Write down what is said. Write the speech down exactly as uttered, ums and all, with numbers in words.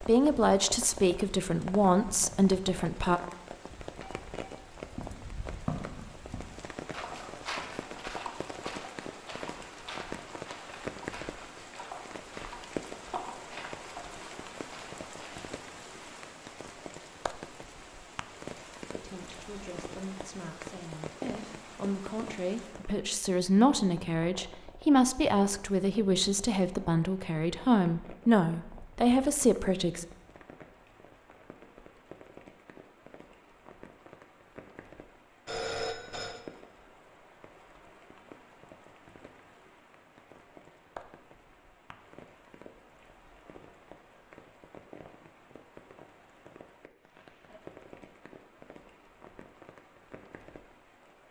Being obliged to speak of different wants and of different parts. If, on the contrary, the purchaser is not in a carriage, he must be asked whether he wishes to have the bundle carried home. No, they have a separate ex-